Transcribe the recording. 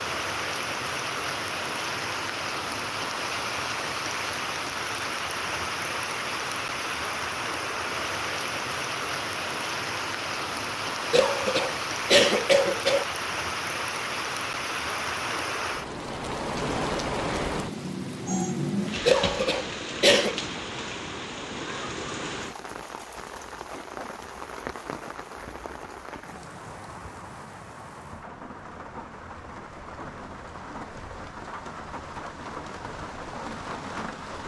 (no speech)